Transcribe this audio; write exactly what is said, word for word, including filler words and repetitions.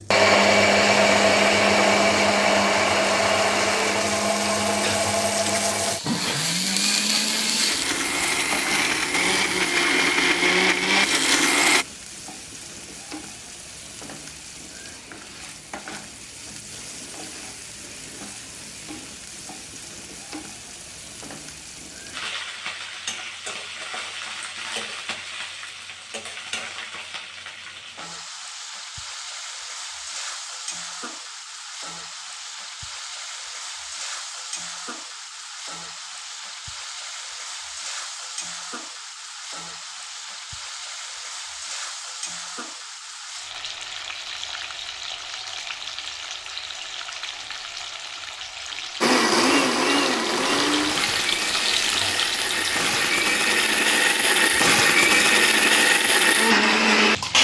(no speech)